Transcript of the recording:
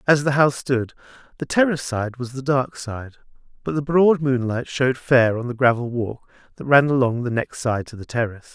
As the house stood, the terrace side was the dark side, but the broad moonlight showed fair on the gravel walk that ran along the next side to the terrace.